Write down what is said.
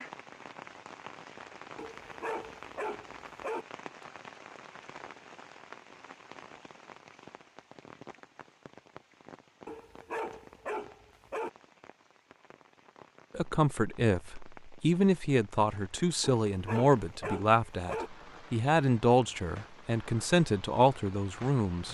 A comfort if, even if he had thought her too silly and morbid to be laughed at, he had indulged her and consented to alter those rooms.